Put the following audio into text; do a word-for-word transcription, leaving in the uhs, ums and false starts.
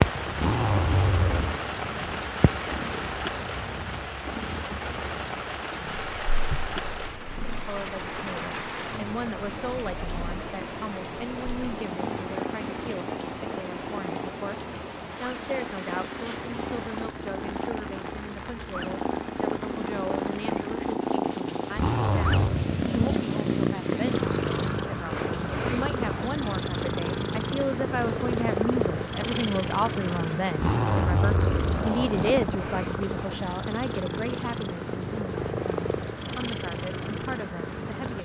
colorless tomato, and one that was so like an orange that almost anyone knew Jimmy knew they were trying to peel it, if they liked oranges, of course. Downstairs, no doubt, filling the silver milk jug and sugar basin and the punch ladle, there was Uncle Joe and the man delicious sweet pea. I can guess. "He won't be home till past bedtime," said Robert. "We might have one more carpet day. I feel as if I was going to have measles. Everything looked awfully wrong then," said Harper. "Indeed it is," replied the beautiful shell, "and I get a great happiness when things look wrong." On the carpet, in part of them, the heaviest